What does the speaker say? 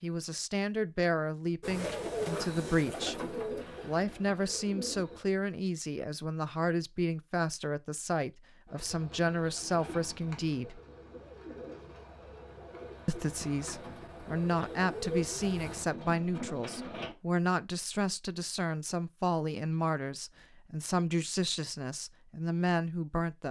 He was a standard-bearer leaping into the breach. Life never seems so clear and easy as when the heart is beating faster at the sight of some generous self-risking deed. Antitheses are not apt to be seen except by neutrals, who are not distressed to discern some folly in martyrs and some judiciousness in the men who burnt them.